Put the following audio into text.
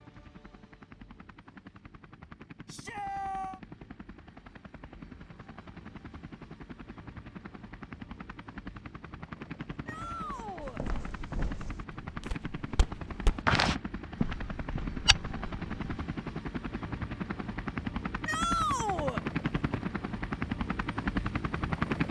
(no speech)